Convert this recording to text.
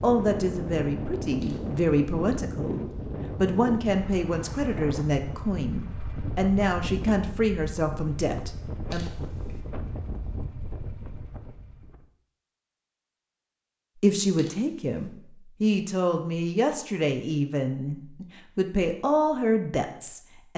All that is very pretty, very poetical, but one can pay one's creditors in that coin, and now she can't free herself from debt. If she would take him, he told me yesterday even, would pay all her debts,